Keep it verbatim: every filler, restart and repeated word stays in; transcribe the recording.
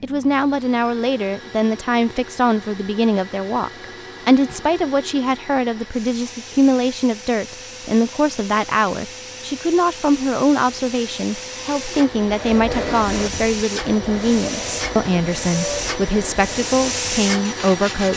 It was now but an hour later than the time fixed on for the beginning of their walk, and in spite of what she had heard of the prodigious accumulation of dirt in the course of that hour, she could not from her own observation help thinking that they might have gone with very little inconvenience. Anderson, with his spectacles, cane, overcoat,